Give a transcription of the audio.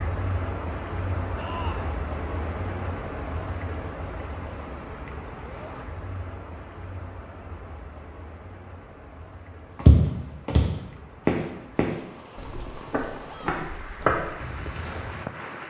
(no speech)